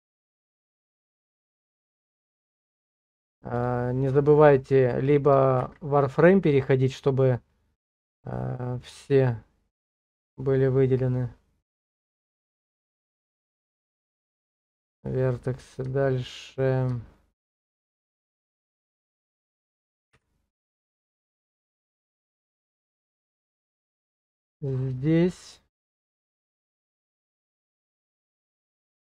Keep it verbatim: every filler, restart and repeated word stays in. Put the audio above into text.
Не забывайте либо в Warframe переходить, чтобы все были выделены. Vertex. Дальше. Здесь.